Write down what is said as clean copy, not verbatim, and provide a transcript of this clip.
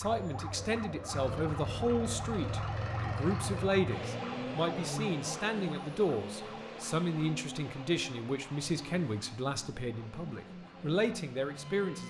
Excitement extended itself over the whole street, and groups of ladies might be seen standing at the doors, some in the interesting condition in which Mrs. Kenwigs had last appeared in public, relating their experiences